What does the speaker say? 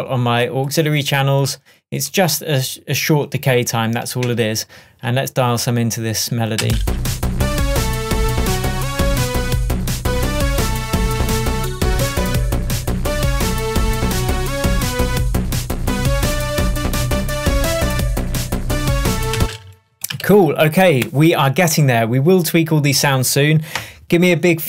on my auxiliary channels. It's just a short decay time, that's all it is. And let's dial some into this melody. Cool, okay, we are getting there. We will tweak all these sounds soon. Give me a big